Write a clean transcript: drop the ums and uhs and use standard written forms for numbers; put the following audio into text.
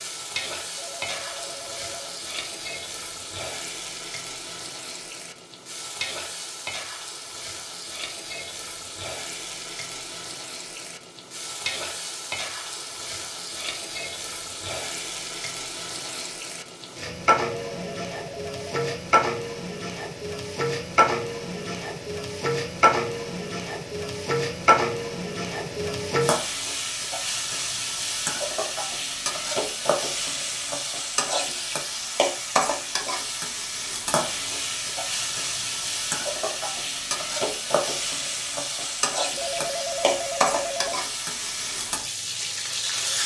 (no speech)